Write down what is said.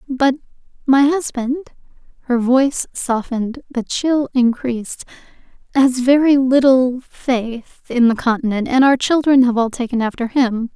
But my husband," her voice softened, the chill increased, "has very little faith in the continent, and our children have all taken after him.